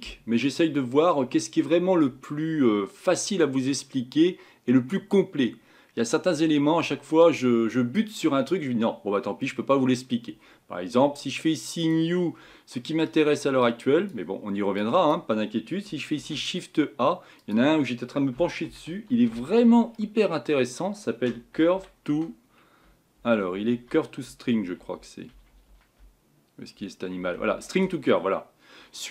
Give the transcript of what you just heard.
mais j'essaye de voir qu'est-ce qui est vraiment le plus facile à vous expliquer et le plus complet. Il y a certains éléments, à chaque fois, je bute sur un truc, je dis non, bon bah tant pis, je ne peux pas vous l'expliquer. Par exemple, si je fais ici New, ce qui m'intéresse à l'heure actuelle, mais bon, on y reviendra, hein, pas d'inquiétude. Si je fais ici Shift A, il y en a un où j'étais en train de me pencher dessus, il est vraiment hyper intéressant, ça s'appelle Curve to... Alors, il est Curve to String, je crois que c'est. Où est-ce qu'il est cet animal? Voilà, String to Curve, voilà.